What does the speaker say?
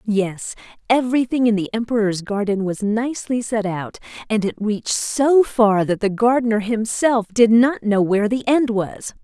Yes, everything in the emperor's garden was nicely set out, and it reached so far that the gardener himself did not know where the end was.